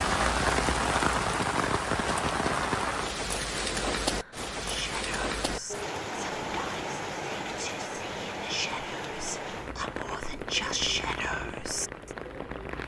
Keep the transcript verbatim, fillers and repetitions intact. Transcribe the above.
(no speech)